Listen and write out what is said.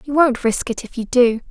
You won't risk it if you do.